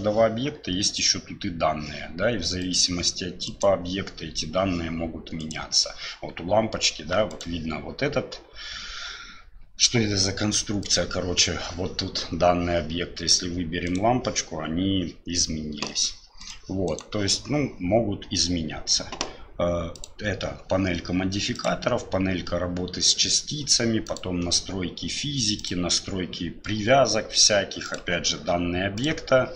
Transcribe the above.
каждого объекта есть еще тут и данные, да, и в зависимости от типа объекта эти данные могут меняться. Вот у лампочки, да, вот видно вот этот, что это за конструкция, короче, вот тут данные объекта, если выберем лампочку, они изменились. Вот, то есть, ну, могут изменяться. Это панелька модификаторов, панелька работы с частицами, потом настройки физики, настройки привязок всяких, опять же данные объекта.